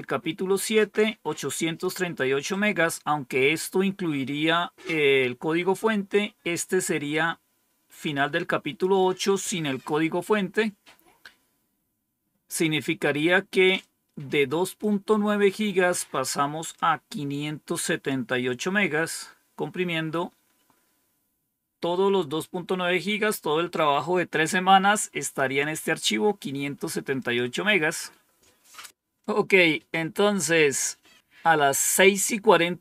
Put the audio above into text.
capítulo 7, 838 megas, aunque esto incluiría el código fuente. Este sería final del capítulo 8 sin el código fuente. Significaría que de 2.9 gigas pasamos a 578 megas, comprimiendo todos los 2.9 gigas. Todo el trabajo de 3 semanas estaría en este archivo, 578 megas. Ok, entonces a las 6:40